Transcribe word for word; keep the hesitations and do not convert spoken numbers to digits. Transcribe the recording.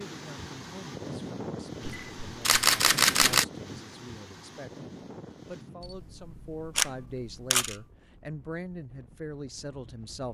But followed some four or five days later, and Brandon had fairly settled himself